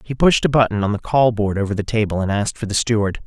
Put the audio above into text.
He pushed a button on the call board over the table and asked for the steward.